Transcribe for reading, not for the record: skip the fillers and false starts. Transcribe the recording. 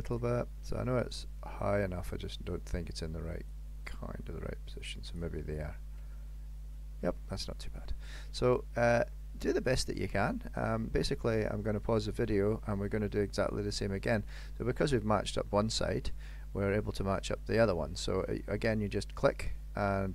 little bit. So I know it's high enough, I just don't think it's in the right kind of the right position. So maybe there. Yep, that's not too bad. So do the best that you can. Basically I'm going to pause the video and we're going to do exactly the same again. So because we've matched up one side, we're able to match up the other one. So again, you just click and